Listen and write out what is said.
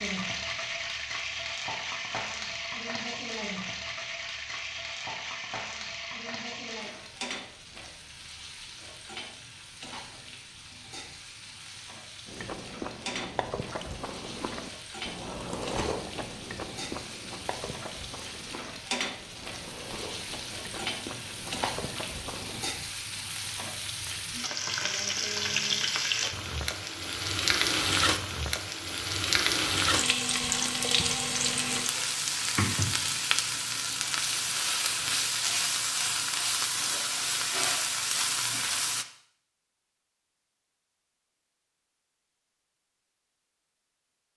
(no speech)